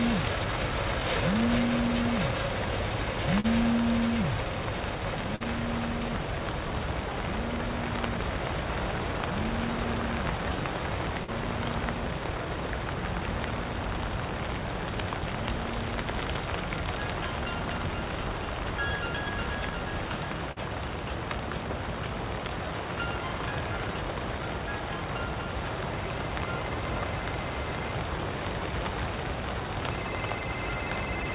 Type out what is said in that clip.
(no speech)